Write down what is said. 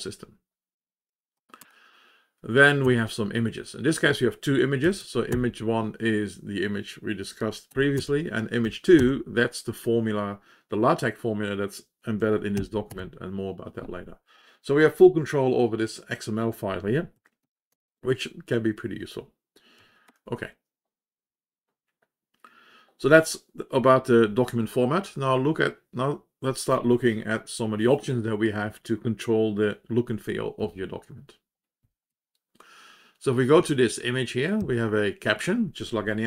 system. Then we have some images. In this case, we have 2 images. So image 1 is the image we discussed previously, and image 2, that's the formula, the LaTeX formula that's embedded in this document, and more about that later. So we have full control over this XML file here, which can be pretty useful. Okay. So that's about the document format. Now let's start looking at some of the options that we have to control the look and feel of your document. So if we go to this image here, we have a caption, just like any